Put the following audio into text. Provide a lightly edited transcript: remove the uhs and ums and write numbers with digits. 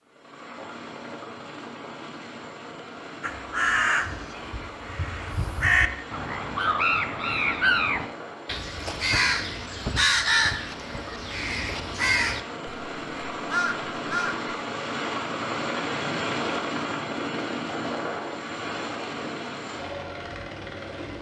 (no speech)